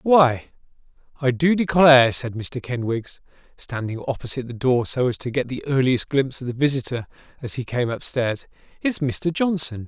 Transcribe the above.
"Why, I do declare," said Mr. Kenwigs, standing opposite the door so as to get the earliest glimpse of the visitor as he came upstairs. "It's Mr. Johnson.